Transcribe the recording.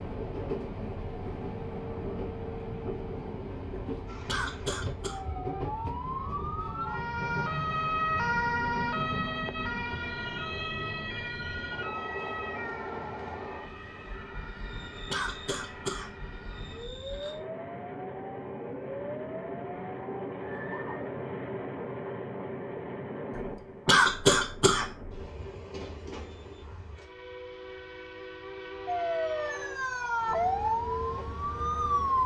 (no speech)